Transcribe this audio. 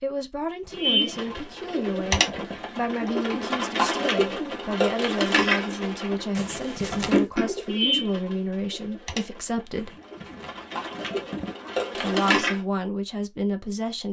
It was brought into notice in a peculiar way by my being accused of stealing by the editor of the magazine to which I had sent it with a request for the usual remuneration, if accepted. The loss of one which has been a possession